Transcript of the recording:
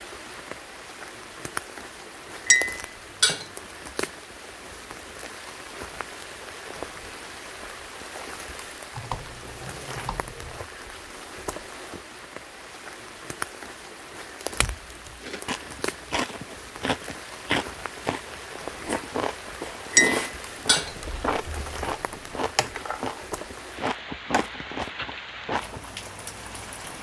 (no speech)